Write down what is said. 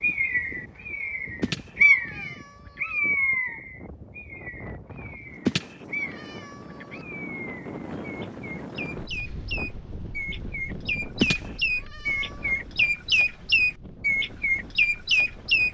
(no speech)